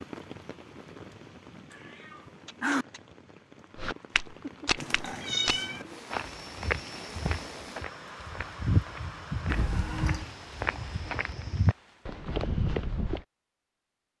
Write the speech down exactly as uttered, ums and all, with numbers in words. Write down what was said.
(no speech)